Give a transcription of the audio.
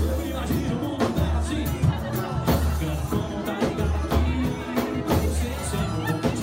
(no speech)